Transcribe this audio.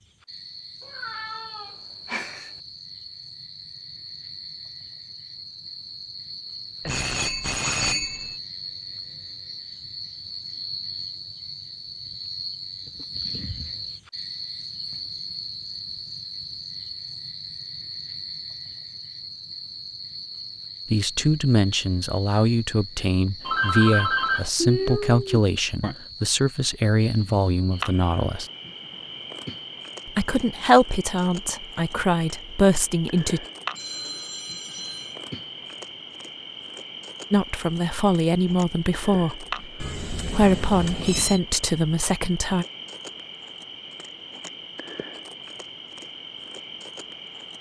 These two dimensions allow you to obtain, via a simple calculation, the surface area and volume of the Nautilus. I couldn't help it, Aunt, I cried, bursting into... not from their folly any more than before. Whereupon he sent to them a second time.